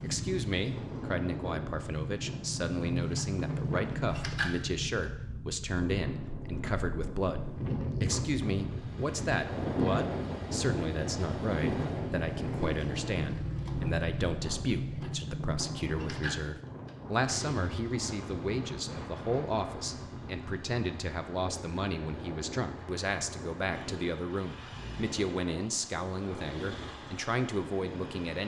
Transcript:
"Excuse me," cried Nikolai Parfenovich, suddenly noticing that the right cuff of Mitya's shirt was turned in and covered with blood. "Excuse me, what's that? Blood? Certainly that's not right. That I can quite understand, and that I don't dispute," answered the prosecutor with reserve. "Last summer he received the wages of the whole office and pretended to have lost the money when he was drunk. He was asked to go back to the other room. Mitya went in, scowling with anger and trying to avoid looking at